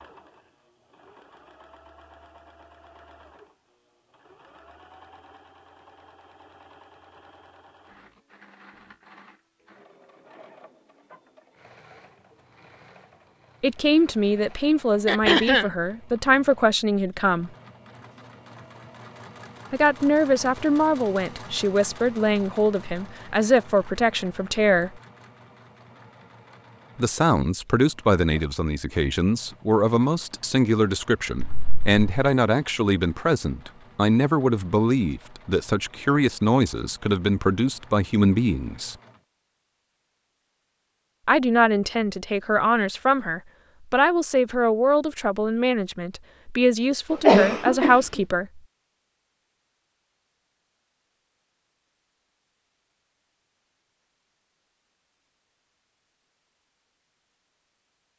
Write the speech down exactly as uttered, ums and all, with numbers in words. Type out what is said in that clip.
It came to me that painful as it might be for her, the time for questioning had come. "I got nervous after Marvel went," she whispered, laying hold of him, as if for protection from terror. The sounds produced by the natives on these occasions were of a most singular description, and had I not actually been present, I never would have believed that such curious noises could have been produced by human beings. I do not intend to take her honors from her, but I will save her a world of trouble and management, be as useful to her as a housekeeper.